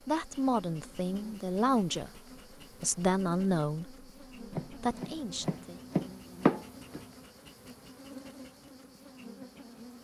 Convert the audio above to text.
That modern thing, the lounger, was then unknown. That ancient thing